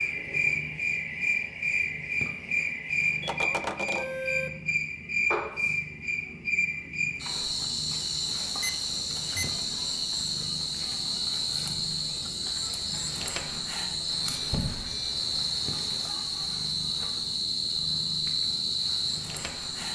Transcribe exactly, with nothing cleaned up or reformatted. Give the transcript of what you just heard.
(no speech)